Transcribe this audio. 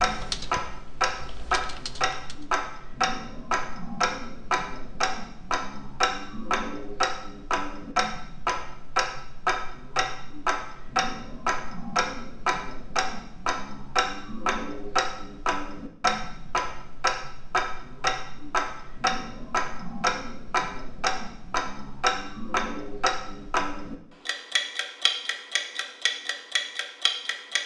(no speech)